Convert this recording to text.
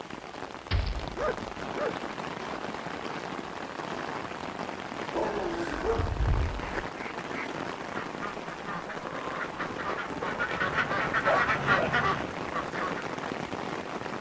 (no speech)